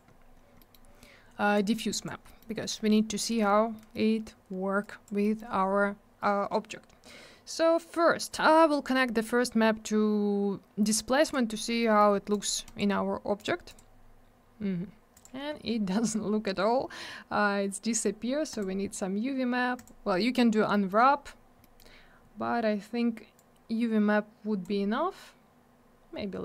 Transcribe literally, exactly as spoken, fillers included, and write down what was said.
uh, diffuse map, because we need to see how it works with our uh, object. So first, I will connect the first map to displacement to see how it looks in our object. Mm-hmm. And it doesn't look at all. Uh, it's disappeared, so we need some U V map. Well, you can do unwrap, but I think U V map would be enough. Maybe